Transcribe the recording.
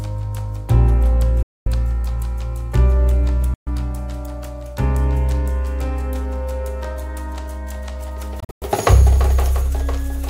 (no speech)